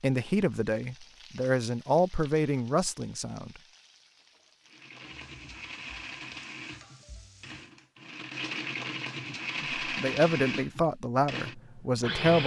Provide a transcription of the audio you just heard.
In the heat of the day, there is an all-pervading rustling sound. They evidently thought the latter was a terrible